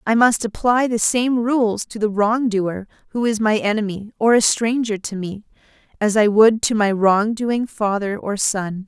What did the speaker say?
I must apply the same rules to the wrongdoer who is my enemy or a stranger to me, as I would to my wrongdoing father or son.